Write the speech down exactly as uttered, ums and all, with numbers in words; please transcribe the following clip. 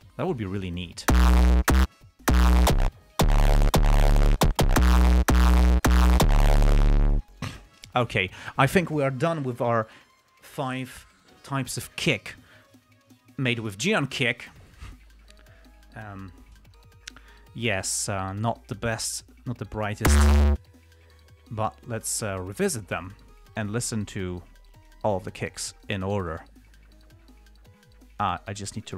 That would be really neat. Okay, I think we are done with our five types of kick made with Geon Kick. Um, yes, uh, not the best, not the brightest, but let's uh, revisit them and listen to all of the kicks in order. Uh, I just need to